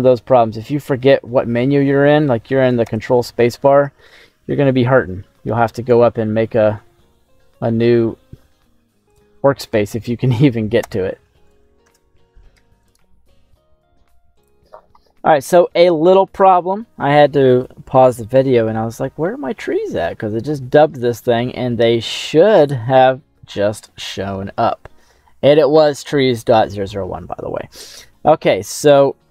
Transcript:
those problems. If you forget what menu you're in, like you're in the control spacebar, you're going to be hurting. You'll have to go up and make a new workspace if you can even get to it. Alright, so a little problem. I had to pause the video and I was like, where are my trees at? Because it just dubbed this thing and they should have just shown up. And it was trees.001, by the way. Okay, so